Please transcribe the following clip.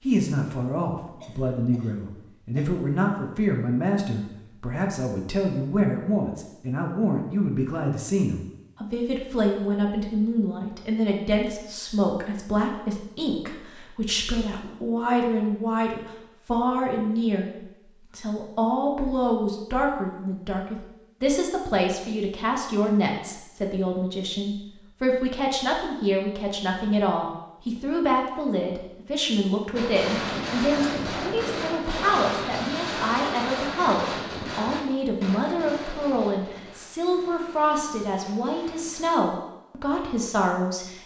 "He is not far off," replied the negro, "and if it were not for fear of my master, perhaps I would tell you where at once, and I warrant you would be glad to see him." A vivid flame went up into the moonlight, and then a dense smoke as black as ink, which spread out wider and wider, far and near, till all below was darker than the darkest. "This is the place for you to cast your nets," said the old magician, "for if we catch nothing here we catch nothing at all." He threw back the lid, the fisherman looked within, and there was the prettiest little palace that man's eye ever beheld, all made of mother of pearl and silver frosted as white as snow. He forgot his sorrows,